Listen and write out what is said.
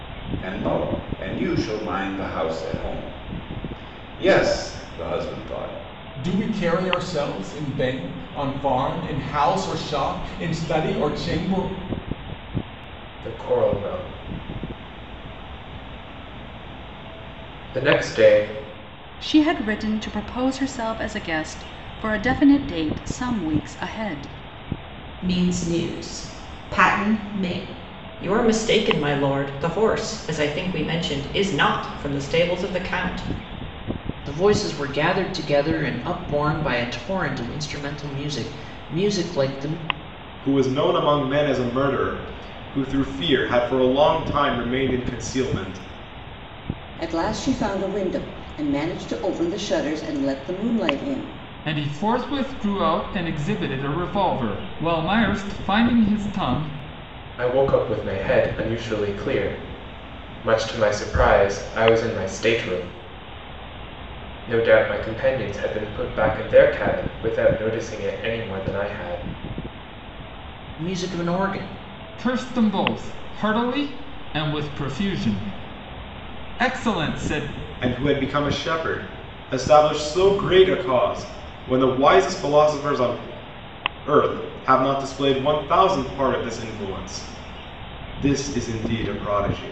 And you shall mind the house at home. Yes, the husband thought. Do we carry ourselves in bank, on farm, in house or shop, in study or chamber? The choral wrote. The next day, she had written to propose herself as a guest for a definite date some weeks ahead. Means news. Patten, Maine. You are mistaken, my lord. The horse, as I think we mentioned, is not from the stables of the Count. The voices were gathered together and upborne by a torrent of instrumental music, music like the... Who was known among men as a murderer, who through fear had for a long time remained in concealment. At last she found a window, and managed to open the shutters and let the moonlight in. And he forthwith drew out and exhibited a revolver, while Mirest, finding his tongue... I woke up with my head unusually clear. Much to my surprise, I was in my stateroom. No doubt my companions had been put back in their cabin without noticing it any more than I had. Music of an organ. Cursed them both, heartily and with profusion. Excellent, said... And who had become a shepherd, established so great a cause, when the wisest philosophers on earth have not displayed 1,000th part of this influence. This is indeed a prodigy.